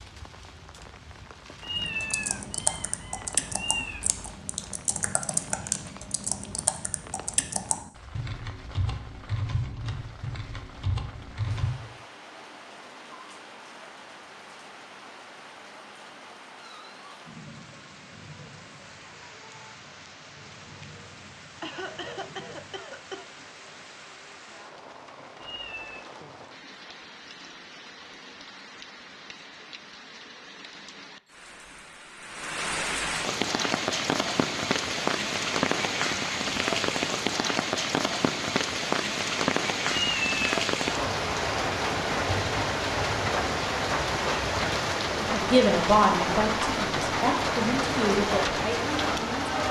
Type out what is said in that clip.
Given a body, but back to the beautiful, right?